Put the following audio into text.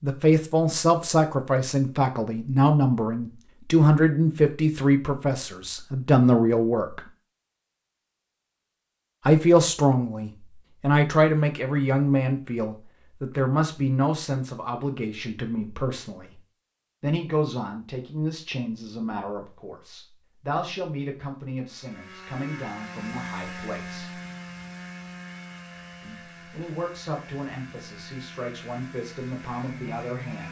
The faithful, self-sacrificing faculty, now numbering 253 professors, have done the real work. I feel strongly, and I try to make every young man feel, that there must be no sense of obligation to me personally. Then he goes on, taking his chains as a matter of course. Thou shalt meet a company of sinners coming down from the high place. And he works up to an emphasis. He strikes one fist in the palm of the other hand.